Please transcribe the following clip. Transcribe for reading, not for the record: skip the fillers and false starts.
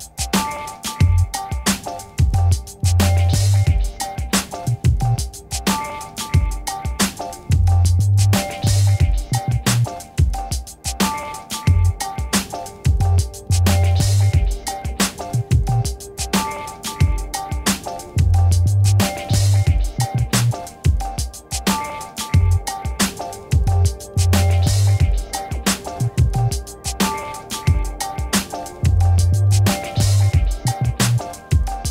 (no speech)